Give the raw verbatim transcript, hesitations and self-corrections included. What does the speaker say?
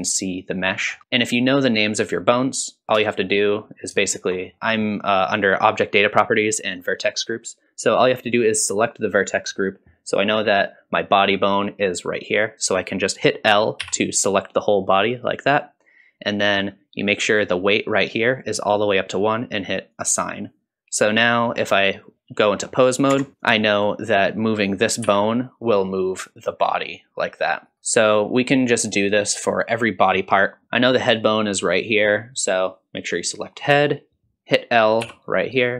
see the mesh. And if you know the names of your bones, all you have to do is basically, I'm uh, under object data properties and vertex groups. So all you have to do is select the vertex group. So I know that my body bone is right here. So I can just hit L to select the whole body like that. And then you make sure the weight right here is all the way up to one and hit assign. So now if I go into pose mode, I know that moving this bone will move the body like that. So we can just do this for every body part. I know the head bone is right here, so make sure you select head, hit L right here